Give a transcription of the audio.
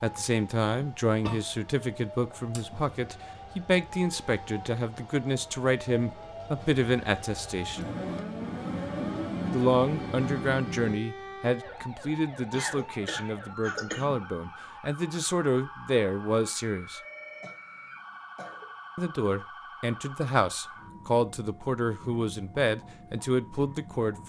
At the same time, drawing his certificate book from his pocket, he begged the inspector to have the goodness to write him a bit of an attestation. The long underground journey had completed the dislocation of the broken collarbone, and the disorder there was serious. The door entered the house, called to the porter who was in bed and who had pulled the cord